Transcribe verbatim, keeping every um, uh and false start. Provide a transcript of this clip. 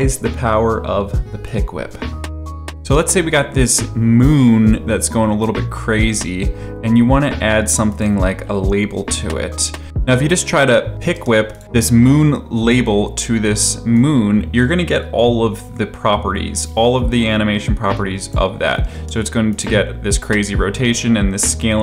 is the power of the pick whip. So let's say we got this moon that's going a little bit crazy and you want to add something like a label to it. Now if you just try to pick whip this moon label to this moon, you're going to get all of the properties, all of the animation properties of that. So it's going to get this crazy rotation and this scaling